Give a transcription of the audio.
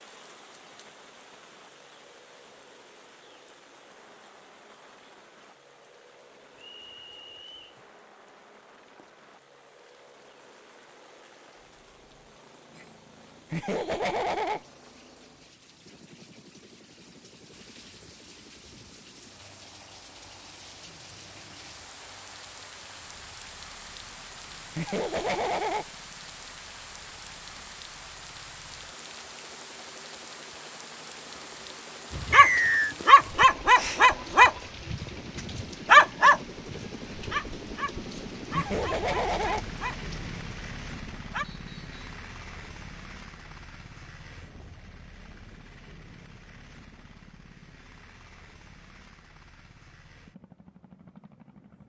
(no speech)